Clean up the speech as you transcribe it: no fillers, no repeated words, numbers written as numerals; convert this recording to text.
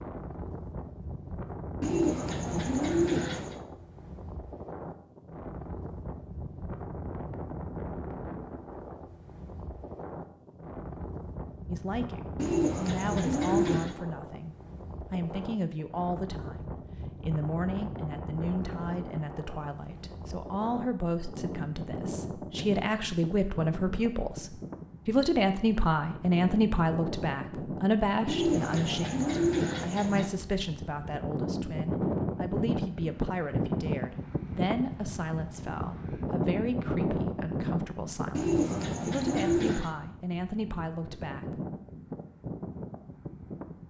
He's liking. And now it has all gone for nothing. I am thinking of you all the time, in the morning and at the noontide and at the twilight. So all her boasts had come to this. She had actually whipped one of her pupils. She looked at Anthony Pye, and Anthony Pye looked back, unabashed and unashamed. I had my suspicions about that oldest twin. I believed he'd be a pirate if he dared. Then a silence fell. A very creepy, uncomfortable silence. He looked at Anthony Pye, and Anthony Pye looked back.